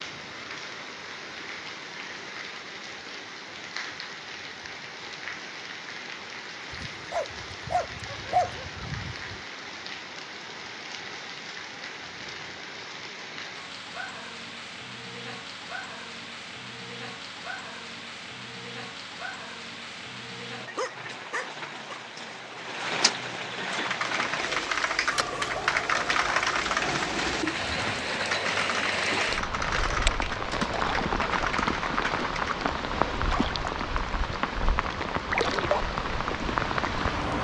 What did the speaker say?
(no speech)